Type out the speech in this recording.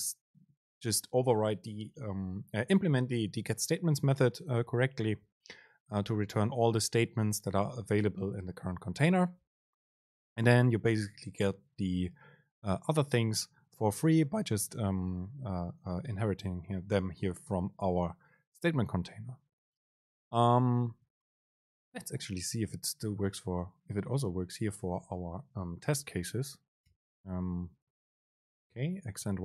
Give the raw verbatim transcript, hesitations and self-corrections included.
just override the, um, uh, implement the, the get statements method uh, correctly uh, to return all the statements that are available in the current container. And then you basically get the uh, other things for free by just um, uh, uh, inheriting here, them here from our statement container. Um, let's actually see if it still works for, if it also works here for our um, test cases. Um, okay, accent